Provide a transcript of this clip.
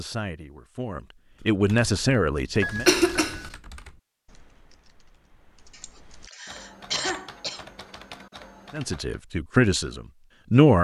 society were formed, it would necessarily take sensitive to criticism, nor